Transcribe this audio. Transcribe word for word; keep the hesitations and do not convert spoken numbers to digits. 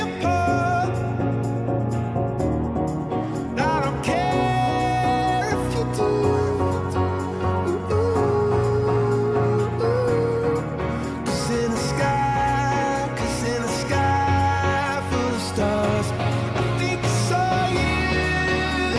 (no speech)